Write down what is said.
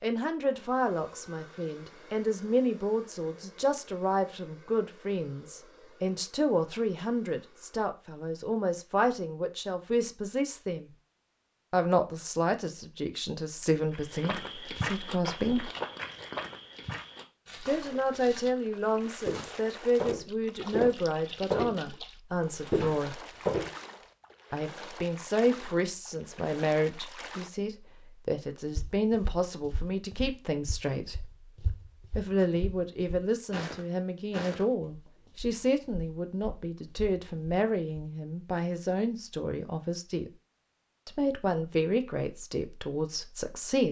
100 firelocks, my friend, and as many broadswords just arrived from good friends, and 200 or 300 stout fellows almost fighting which shall first possess them." "I've not the slightest objection to 7%, said Crosbie. "Did not I tell you long since that Fergus wooed no bride but honour?" answered Flora. "I've been so pressed since my marriage," he said, "that it has been impossible for me to keep things straight." If Lily would ever listen to him again at all, she certainly would not be deterred from marrying him by his own story of his death. It made one very great step towards success.